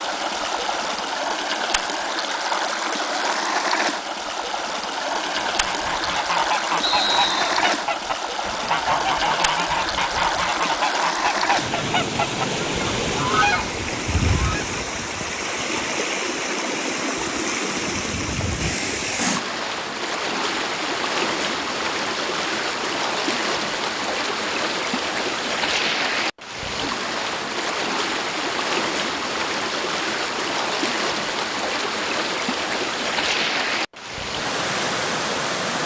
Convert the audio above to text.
(no speech)